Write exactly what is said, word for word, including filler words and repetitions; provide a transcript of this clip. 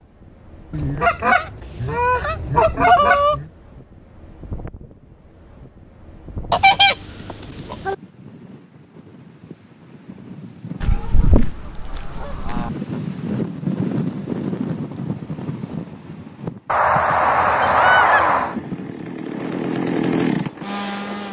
(no speech)